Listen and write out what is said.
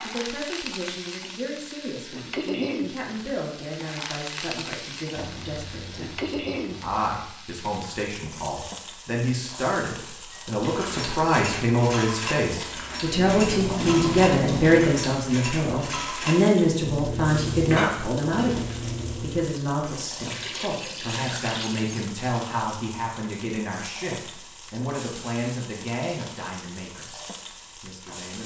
The present situation is a very serious one, and he and Captain Bill dared not advise Button-Bright to give up the desperate attempt. His home station called. Then he started, and a look of surprise came over his face. The terrible two came together and buried themselves in the pillow, and then Mr. Wolf found he could not pull them out again, because his mouth was stuffed full. Perhaps that will make him tell how he happened to get in our ship, and what are the plans of the gang of diamond makers. Mr. Damon,